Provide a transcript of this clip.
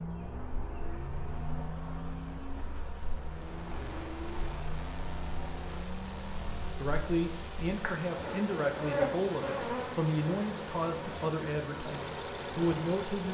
directly and perhaps indirectly the goal of it, from the annoyance caused to other advertisers, who would note his